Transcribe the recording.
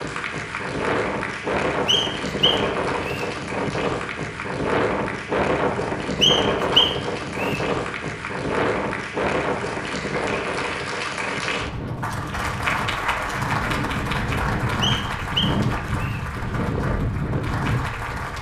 (no speech)